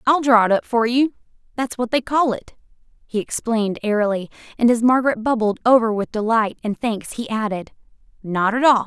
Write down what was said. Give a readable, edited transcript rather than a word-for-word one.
I'll draw it up for you. That's what they call it," he explained airily, and as Margaret bubbled over with delight and thanks, he added, "Not at all.